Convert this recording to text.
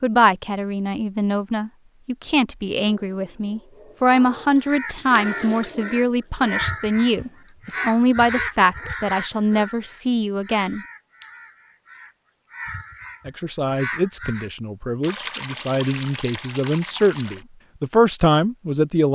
Good-bye, Katerina Ivanovna. You can't be angry with me, for I am 100 times more severely punished than you, if only by the fact that I shall never see you again." Exercised its conditional privilege of deciding in cases of uncertainty. The first time was at the